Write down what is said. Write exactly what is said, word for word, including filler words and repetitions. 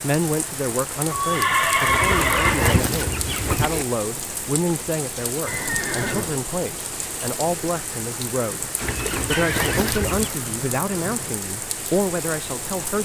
Men went to their work unafraid, the flames burning on the hills, cattle lowed, women sang at their work, and children played, and all blessed him as he rode. Whether I shall open unto thee without announcing thee, or whether I shall tell further